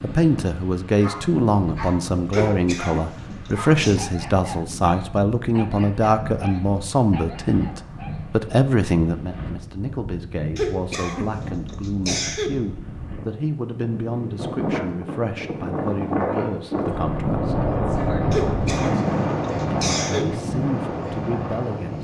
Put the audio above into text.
A painter who has gazed too long upon some glaring colour refreshes his dazzled sight by looking upon a darker and more sombre tint. But everything that met Mr. Nickleby's gaze wore so black and gloomy a hue that he would have been beyond description refreshed by the very reverse of the contrast. It is very sinful to rebel against